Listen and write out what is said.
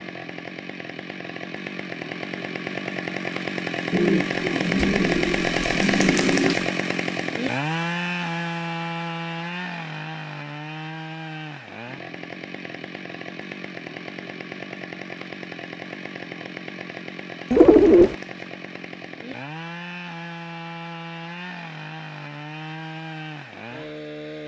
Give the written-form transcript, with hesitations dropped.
(no speech)